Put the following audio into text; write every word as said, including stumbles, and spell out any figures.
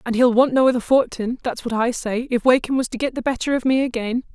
And he'll want no other fortune, that's what I say, if Wakem was to get the better of me again.